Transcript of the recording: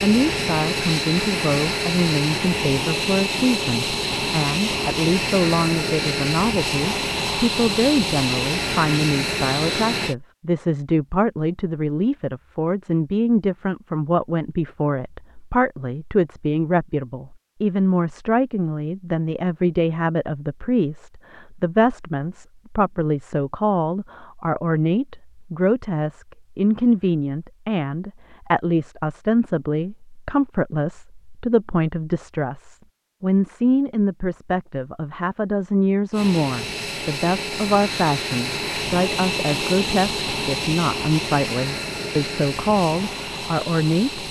A new style comes into vogue and remains in favor for a season, and, at least so long as it is a novelty, people very generally find the new style attractive. This is due partly to the relief it affords in being different from what went before it, partly to its being reputable. Even more strikingly than the everyday habit of the priest, the vestments, properly so called, are ornate, grotesque, inconvenient, and, at least ostensibly, comfortless to the point of distress. When seen in the perspective of half a dozen years or more, the best of our fashions strike us as grotesque, if not unsightly. The so-called are ornate,